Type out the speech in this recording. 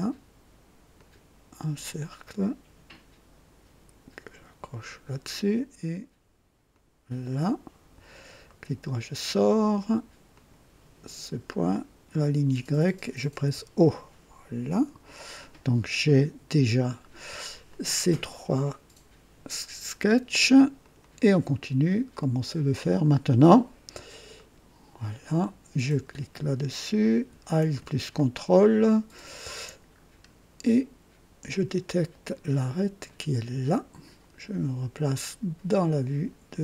un cercle que j'accroche là-dessus et là. Clic droit, je sors ce point, la ligne Y, je presse O. Voilà. Donc j'ai déjà ces 3 sketchs et on continue comme on sait le faire maintenant. Voilà, je clique là-dessus, Alt plus CTRL et je détecte l'arête qui est là. Je me replace dans la vue de